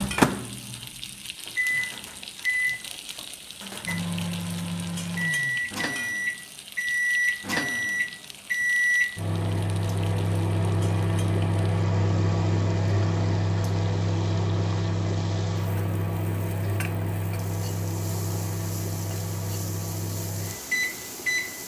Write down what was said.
(no speech)